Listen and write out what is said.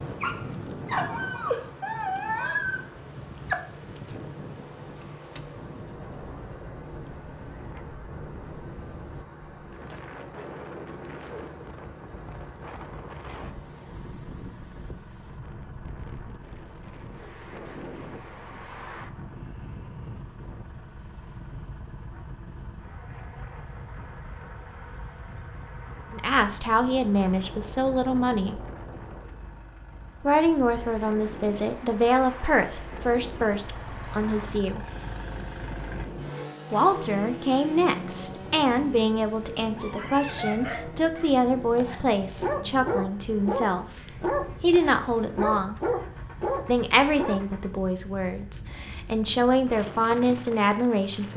Asked how he had managed with so little money. Riding northward on this visit, the Vale of Perth first burst on his view. Walter came next, and, being able to answer the question, took the other boy's place, chuckling to himself. He did not hold it long, saying everything but the boys' words, and showing their fondness and admiration for